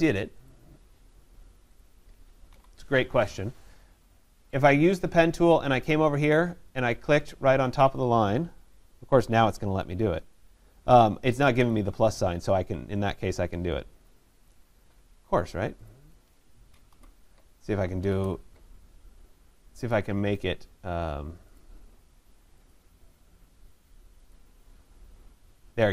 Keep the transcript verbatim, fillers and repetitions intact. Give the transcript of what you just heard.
did it? It's a great question. If I use the pen tool and I came over here and I clicked right on top of the line, of course now it's going to let me do it. Um, it's not giving me the plus sign, so I can, in that case, I can do it. Of course, right? See if I can do, see if I can make it, um,